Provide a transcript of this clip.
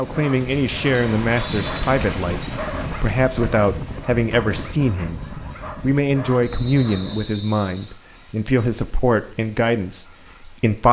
claiming any share in the Master's private life, perhaps without having ever seen him. We may enjoy communion with his mind and feel his support and guidance in